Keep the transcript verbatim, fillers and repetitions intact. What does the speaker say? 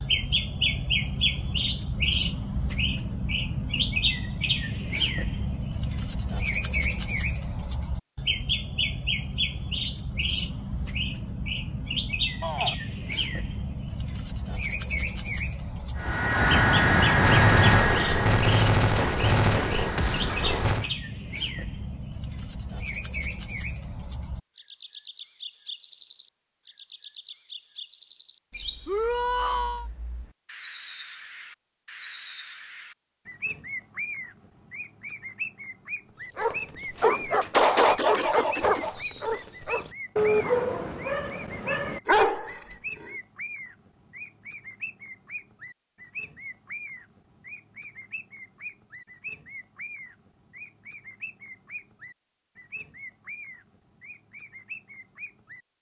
(no speech)